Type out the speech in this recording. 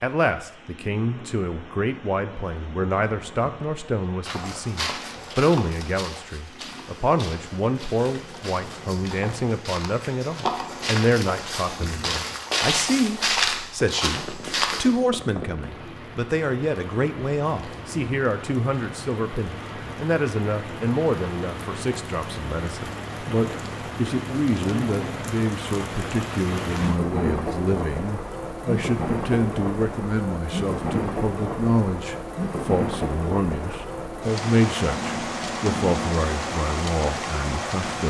At last they came to a great wide plain, where neither stock nor stone was to be seen, but only a gallows tree, upon which one poor wight hung dancing upon nothing at all. And their knight caught them again. "I see," said she, "2 horsemen coming, but they are yet a great way off. See, here are 200 silver pennies, and that is enough, and more than enough, for 6 drops of medicine." "But is it reason that, being so particular in my way of living, I should pretend to recommend myself to the public knowledge, false and erroneous, have made such, with authorized by law and custom?"